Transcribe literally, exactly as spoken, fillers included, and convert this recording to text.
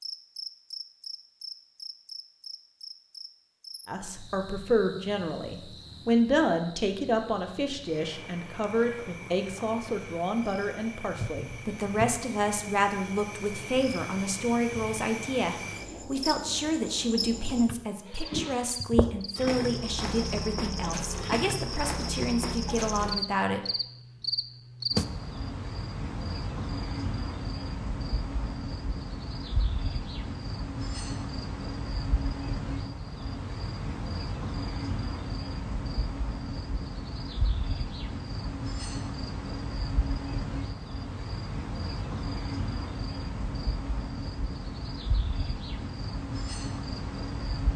are preferred generally. When done, take it up on a fish dish and cover it with egg sauce or drawn butter and parsley. But the rest of us rather looked with favor on the Story Girl's idea. We felt sure that she would do penance as picturesquely and thoroughly as she did everything else. I guess the Presbyterians could get along without it.